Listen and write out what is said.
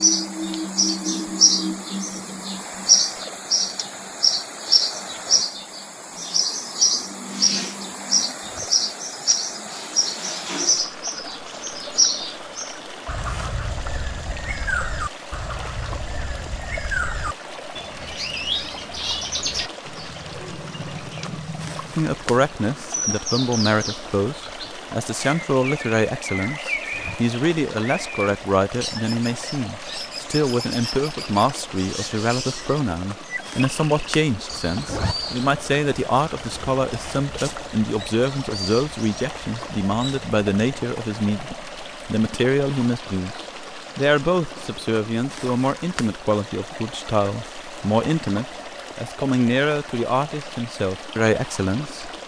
Of correctness that Bumble merited both, as the central literary excellence, he is really a less correct writer than he may seem, still with an imperfect mastery of the relative pronoun. In a somewhat changed sense, we might say that the art of the scholar is summed up in the observance of those rejections demanded by the nature of his medium, the material he must use. They are both subservient to a more intimate quality of good style, more intimate, as coming nearer to the artist himself. Literary excellence